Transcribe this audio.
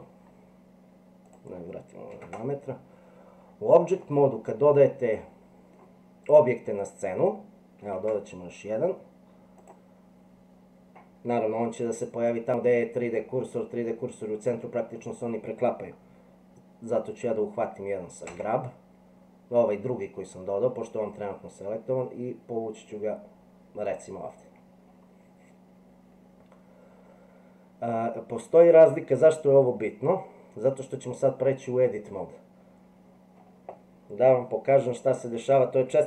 metra. U Object modu kad dodajete objekte na scenu, evo dodat ćemo još jedan, naravno on će da se pojavi tamo gde je 3D kursor, 3D kursor u centru praktično se oni preklapaju, zato ću ja da uhvatim jedan sa grab, ovaj drugi koji sam dodao, pošto je on trenutno selektovan, i povući ću ga recimo ovdje. Postoji razlika, zašto je ovo bitno? Zato što ćemo sad preći u edit mod. Da vam pokažem šta se dešava, to je često